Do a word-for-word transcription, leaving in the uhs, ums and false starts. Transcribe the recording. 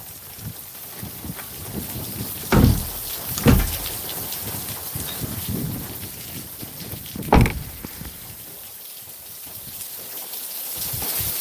(no speech)